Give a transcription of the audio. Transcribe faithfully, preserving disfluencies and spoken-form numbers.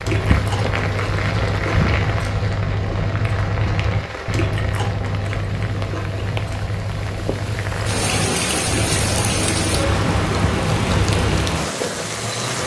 (no speech)